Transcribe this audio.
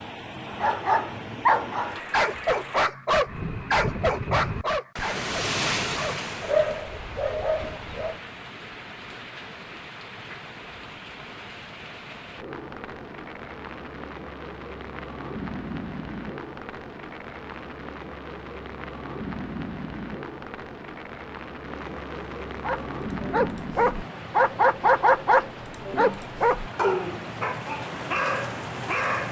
(no speech)